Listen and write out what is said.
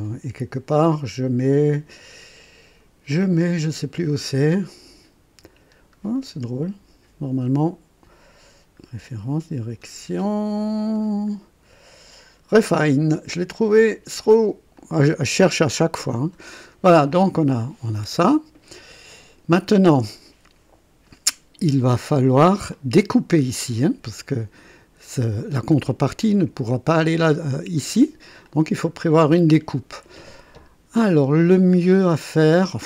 Et quelque part, je mets, je ne sais plus où c'est. Oh, c'est drôle. Normalement, référence, direction, refine. Je l'ai trouvé, through. Je cherche à chaque fois. Hein. Voilà, donc on a ça. Maintenant, il va falloir découper ici, hein, parce que la contrepartie ne pourra pas aller là, ici. Donc il faut prévoir une découpe. Alors le mieux à faire,